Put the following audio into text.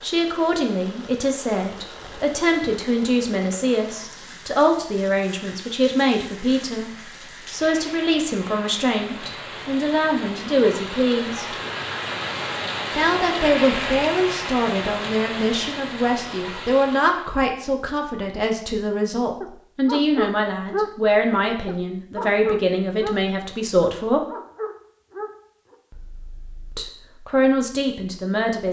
She accordingly, it is said, attempted to induce Menesius to alter the arrangements which he had made for Peter, so as to release him from restraint, and allow him to do as he pleased. Now that they were fairly started on their mission of rescue, they were not quite so confident as to the result. And do you know, my lad, where, in my opinion, the very beginning of it may have to be sought for? Crone was deep into the murder business.